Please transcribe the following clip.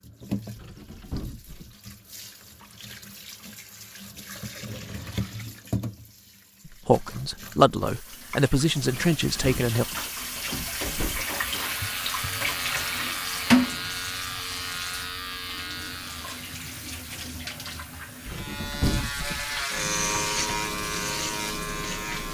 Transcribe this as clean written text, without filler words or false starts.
Hawkins, Ludlow, and the positions and trenches taken at Hill.